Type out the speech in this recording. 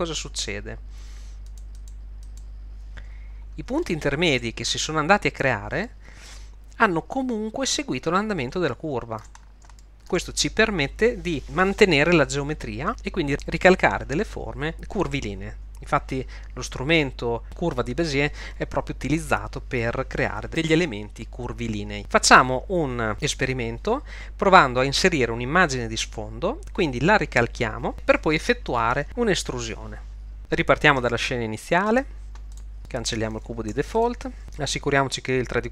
cosa succede? I punti intermedi che si sono andati a creare hanno comunque seguito l'andamento della curva. Questo ci permette di mantenere la geometria e quindi ricalcare delle forme curvilinee. Infatti lo strumento curva di Bézier è proprio utilizzato per creare degli elementi curvilinei. Facciamo un esperimento provando a inserire un'immagine di sfondo, quindi la ricalchiamo per poi effettuare un'estrusione. Ripartiamo dalla scena iniziale, cancelliamo il cubo di default, assicuriamoci che il 3D